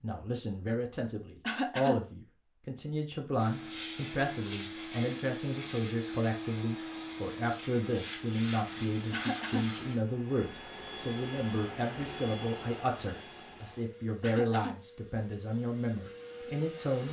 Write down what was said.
Now listen very attentively, all of you. Continued Chaplan impressively and addressing the soldiers collectively, for after this we may not be able to exchange another word, so remember every syllable I utter, as if your very lives depended on your memory. In a tone